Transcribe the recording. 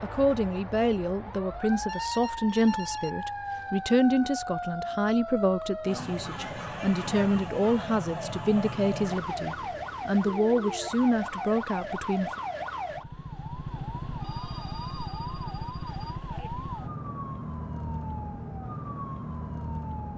Accordingly, Balliol, though a prince of a soft and gentle spirit, returned into Scotland highly provoked at this usage, and determined at all hazards to vindicate his liberty; and the war which soon after broke out between